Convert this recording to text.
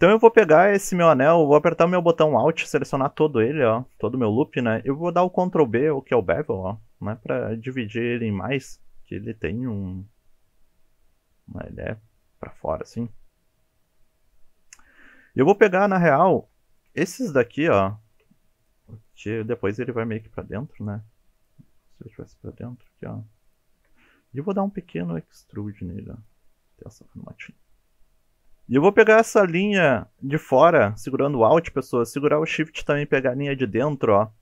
Então eu vou pegar esse meu anel, vou apertar o meu botão Alt, selecionar todo ele, ó, todo o meu loop, né? Eu vou dar o Ctrl B, o que é o bevel, ó, né? Pra dividir ele em mais, que ele tem um... Ele é pra fora, assim. Eu vou pegar, na real, esses daqui, ó, que depois ele vai meio que pra dentro, né? Se ele tivesse pra dentro, aqui, ó. E eu vou dar um pequeno extrude nele, ó. Tem essa formatinha. E eu vou pegar essa linha de fora, segurando o Alt, pessoal, segurar o Shift também, pegar a linha de dentro, ó.